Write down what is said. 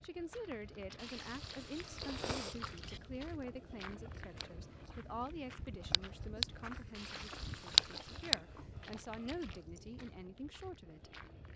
She considered it as an act of indispensable duty to clear away the claims of creditors with all the expedition which the most comprehensive detectives could secure, and saw no dignity in anything short of it.